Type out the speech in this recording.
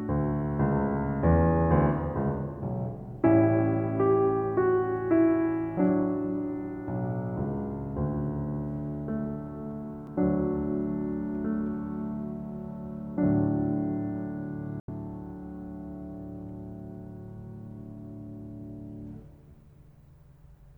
(no speech)